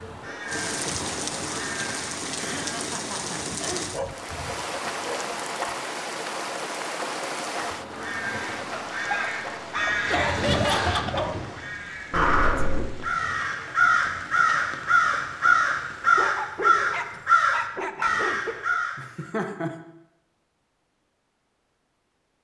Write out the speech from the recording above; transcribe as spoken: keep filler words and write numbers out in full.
Ha ha ha.